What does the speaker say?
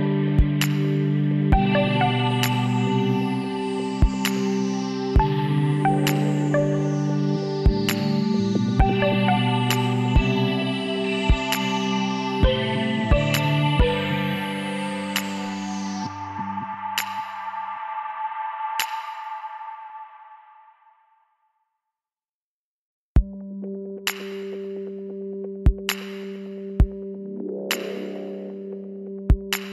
(no speech)